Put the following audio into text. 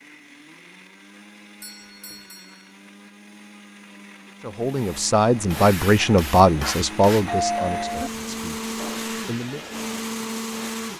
The holding of sides and vibration of bodies has followed this unexpected speed. In the midst